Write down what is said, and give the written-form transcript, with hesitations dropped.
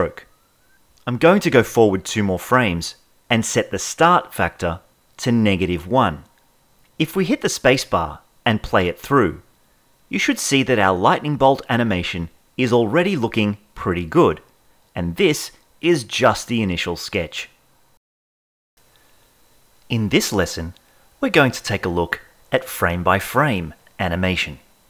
stroke. I'm going to go forward 2 more frames and set the start factor to -1. If we hit the spacebar and play it through, you should see that our lightning bolt animation is already looking pretty good, and this is just the initial sketch. In this lesson, we're going to take a look at frame-by-frame animation.